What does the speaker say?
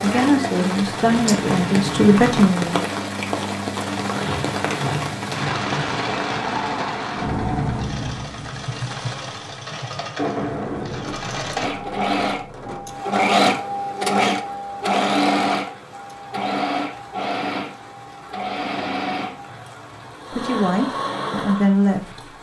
Dinosaur was dynamite to the veterinarian. Pretty wife, and then left.